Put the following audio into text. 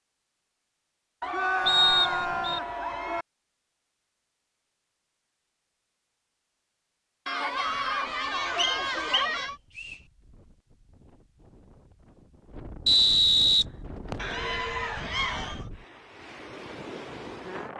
(no speech)